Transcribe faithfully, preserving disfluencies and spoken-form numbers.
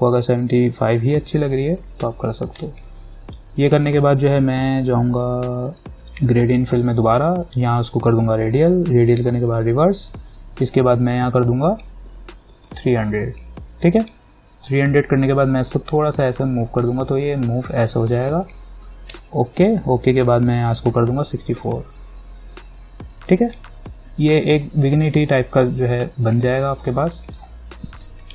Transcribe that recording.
आपको अगर seventy five ही अच्छी लग रही है तो आप कर सकते हो। ये करने के बाद जो है मैं जाऊँगा ग्रेडियंट फिल में दोबारा, यहाँ उसको कर दूंगा रेडियल, रेडियल करने के बाद रिवर्स, इसके बाद मैं यहाँ कर दूंगा थ्री हंड्रेड। ठीक है, थ्री हंड्रेड करने के बाद मैं इसको थोड़ा सा ऐसा मूव कर दूंगा तो ये मूव ऐसा हो जाएगा। ओके, ओके के बाद मैं यहाँ इसको कर दूंगा सिक्सटी फोर। ठीक है, ये एक विग्निटी टाइप का जो है बन जाएगा आपके पास।